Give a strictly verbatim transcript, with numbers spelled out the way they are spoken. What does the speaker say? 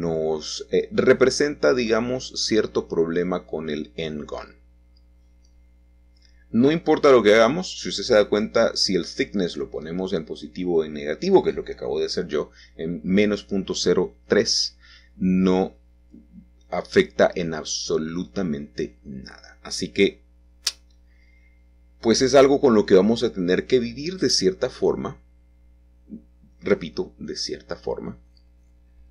nos eh, representa, digamos, cierto problema con el n-gon. No importa lo que hagamos, si usted se da cuenta, si el thickness lo ponemos en positivo o en negativo, que es lo que acabo de hacer yo, en menos punto cero tres, no afecta en absolutamente nada. Así que, pues es algo con lo que vamos a tener que vivir de cierta forma. Repito, de cierta forma.